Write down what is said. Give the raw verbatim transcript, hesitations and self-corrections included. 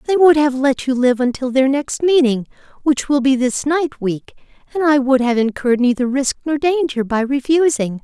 they would have let you live until their next meeting, which will be this night week, and I would have incurred neither risk nor danger by refusing.